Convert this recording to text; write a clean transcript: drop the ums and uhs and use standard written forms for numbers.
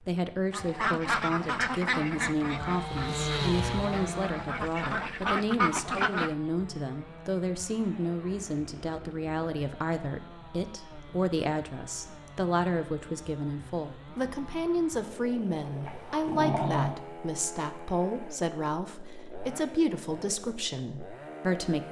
They had urged their correspondent to give them his name in confidence, and this morning's letter had brought it, but the name was totally unknown to them, though there seemed no reason to doubt the reality of either it or the address, the latter of which was given in full. "The Companions of Free Men. I like that, Miss Stackpole," said Ralph. "It's a beautiful description." Her to make